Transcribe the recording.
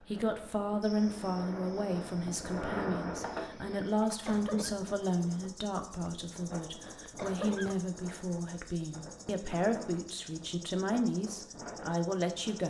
He got farther and farther away from his companions, and at last found himself alone in a dark part of the wood, where he never before had been. "A pair of boots reaching to my knees. I will let you go."